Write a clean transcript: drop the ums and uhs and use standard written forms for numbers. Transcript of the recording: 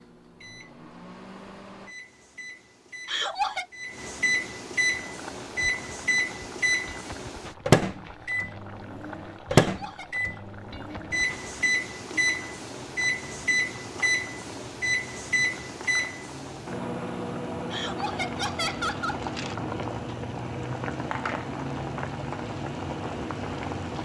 (no speech)